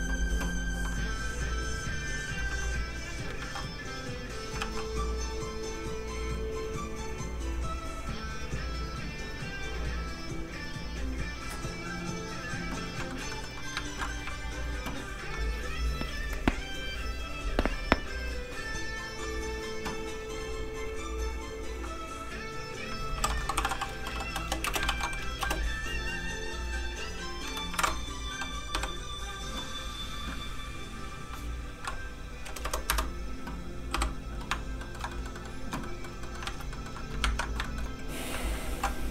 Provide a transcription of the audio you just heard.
(no speech)